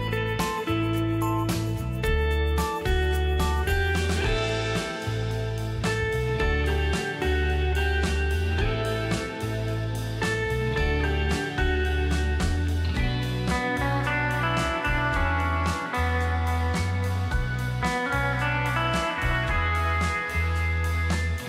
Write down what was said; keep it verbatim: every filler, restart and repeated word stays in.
(no speech)